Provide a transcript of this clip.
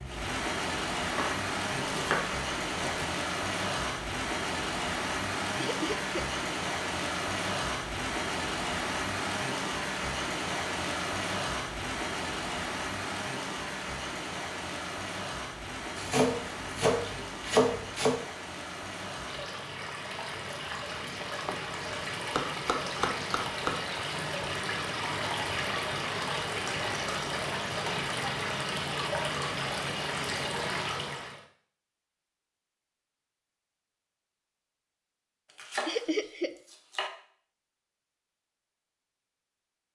(no speech)